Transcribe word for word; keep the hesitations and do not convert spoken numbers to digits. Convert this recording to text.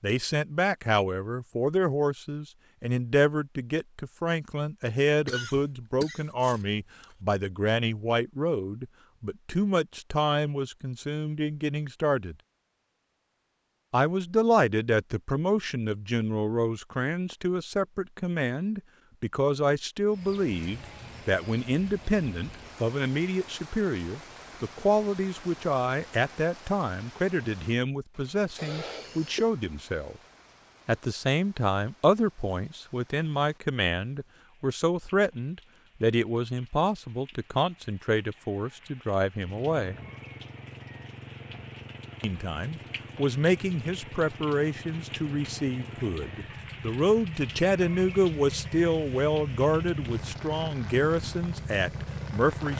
They sent back, however, for their horses, and endeavored to get to Franklin ahead of Hood's broken army by the Granny White road, but too much time was consumed in getting started. I was delighted at the promotion of General Rosecrans to a separate command, because I still believed that when independent of an immediate superior, the qualities which I, at that time, credited him with possessing would show themselves. At the same time, other points within my command were so threatened that it was impossible to concentrate a force to drive him away. Meantime, was making his preparations to receive Hood. The road to Chattanooga was still well guarded with strong garrisons at Murfreesboro,